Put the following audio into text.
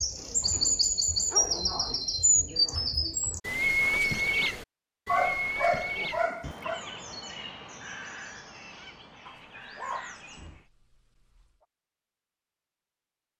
(no speech)